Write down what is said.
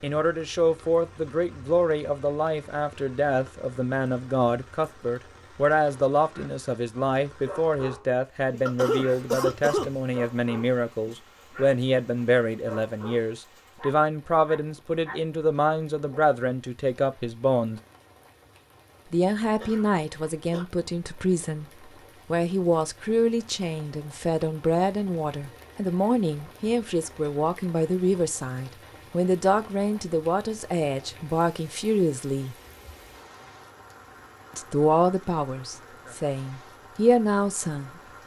in order to show forth the great glory of the life after death of the man of God, Cuthbert, whereas the loftiness of his life before his death had been revealed by the testimony of many miracles, when he had been buried 11 years. Divine Providence put it into the minds of the brethren to take up his bones. The unhappy knight was again put into prison, where he was cruelly chained and fed on bread and water. In the morning he and Frisk were walking by the riverside, when the dog ran to the water's edge, barking furiously to all the powers, saying, "Hear now, son,